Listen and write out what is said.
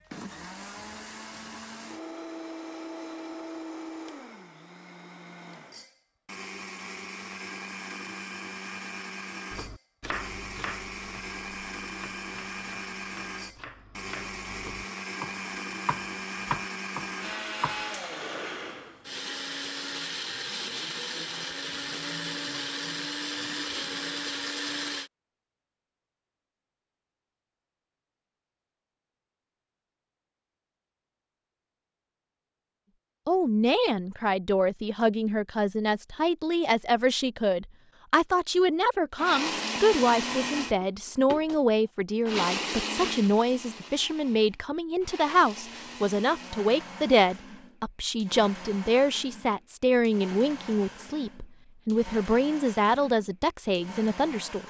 Oh, Nan!" cried Dorothy, hugging her cousin as tightly as ever she could. "I thought you would never come." Goodwife was in bed, snoring away for dear life, but such a noise as the fisherman made coming into the house was enough to wake the dead. Up she jumped, and there she sat staring and winking with sleep, and with her brains as addled as a duck's eggs in a thunderstorm.